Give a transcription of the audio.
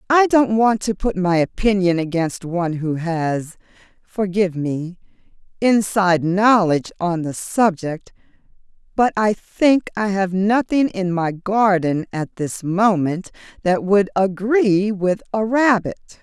I don't want to put my opinion against one who has, forgive me, inside knowledge on the subject, but I think I have nothing in my garden at this moment that would agree with a rabbit.